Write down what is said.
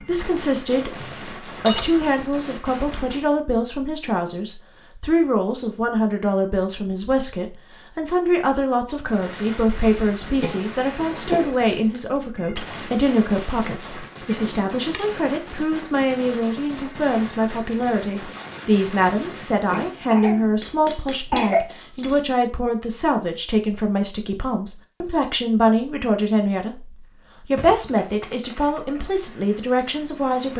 This consisted of 2 handfuls of crumpled $20 bills from his trousers, 3 rolls of $100 bills from his waistcoat, and sundry other lots of currency, both paper and specie, that I found stowed away in his overcoat and inner-coat pockets. This establishes my credit, proves my amiability, and confirms my popularity. "These, madam," said I, handing her a small plush bag into which I had poured the salvage taken from my sticky palms. "Complexion, Bunny," retorted Henrietta. "Your best method is to follow implicitly the directions of wiser